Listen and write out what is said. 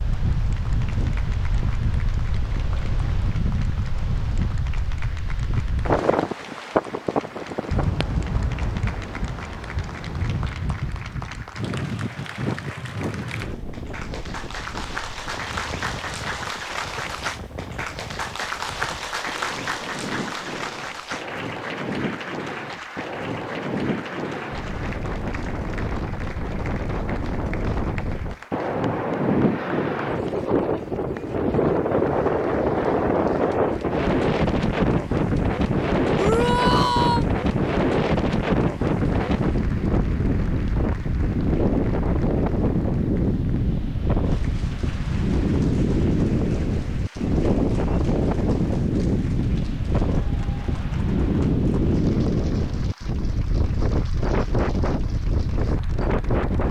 (no speech)